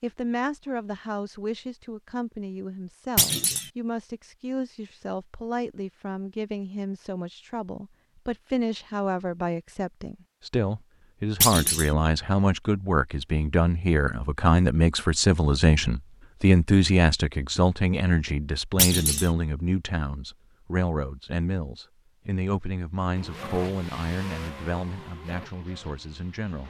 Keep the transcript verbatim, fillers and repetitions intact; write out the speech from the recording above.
If the master of the house wishes to accompany you himself, you must excuse yourself politely from giving him so much trouble, but finish, however, by accepting. Still, it is hard to realize how much good work is being done here of a kind that makes for civilization. The enthusiastic, exulting energy displayed in the building of new towns, railroads, and mills, in the opening of mines of coal and iron, and the development of natural resources in general,